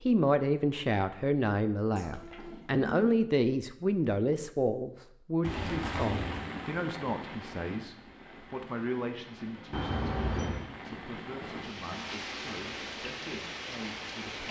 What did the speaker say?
He might even shout her name aloud, and only these windowless walls would respond. He knows not, he says, what my relations induced to pervert such a man as killing their king, with a